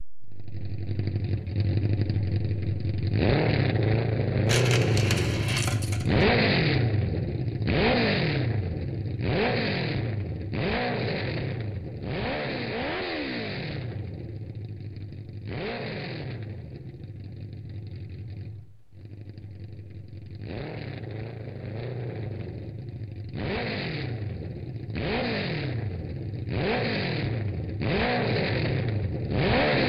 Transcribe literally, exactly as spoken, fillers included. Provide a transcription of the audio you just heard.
(no speech)